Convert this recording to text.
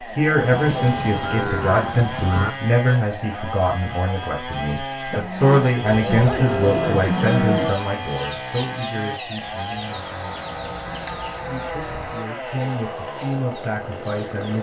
Here, ever since he escaped the God-sent doom, never has he forgotten or neglected me. But sorely and against his will do I send him from my door, so eager is he to me. He came with the theme of sacrifice and